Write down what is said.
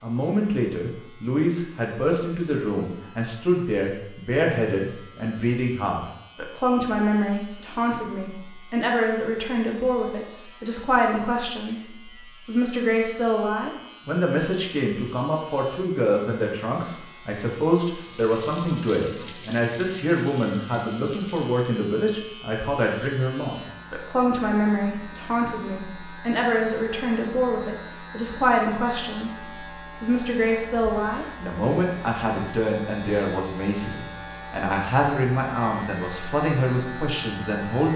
A moment later, Louise had burst into the room and stood there, bareheaded and breathing hard. It clung to my memory, it haunted me, and ever as it returned it bore with it the disquieting questions. Was Mr. Graves still alive? When the message came to come up for 2 girls and their trunks, I supposed there was something to it, and as this here woman had been looking for work in the village, I thought I'd bring her along. It clung to my memory, it haunted me, and ever as it returned it bore with it the disquieting questions. Was Mr. Graves still alive? In a moment I had it turned, and there was Maisie, and I had her in my arms and was flooding her with questions and holding